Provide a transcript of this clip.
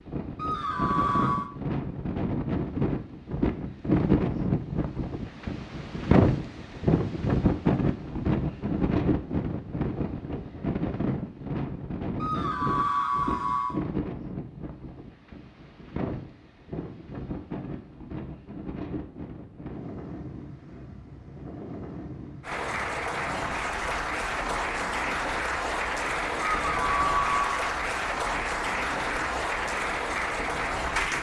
(no speech)